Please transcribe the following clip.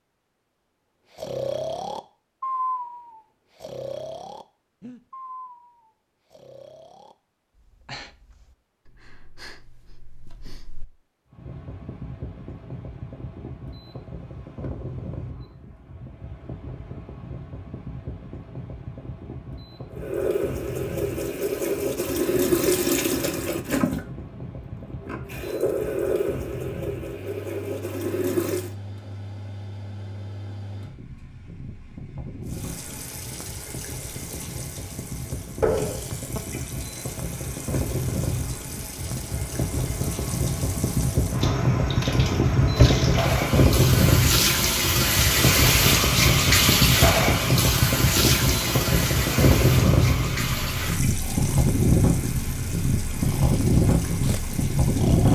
(no speech)